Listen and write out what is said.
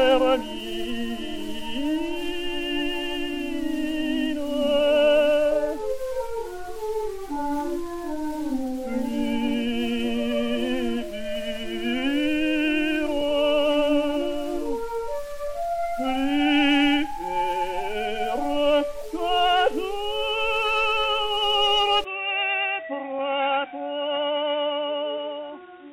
(no speech)